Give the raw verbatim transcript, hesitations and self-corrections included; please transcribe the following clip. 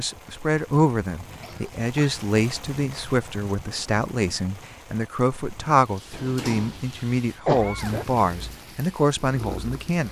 spread over them, the edges laced to the swifter with the stout lacing, and the crowfoot toggled through the intermediate holes in the bars and the corresponding holes in the canvas.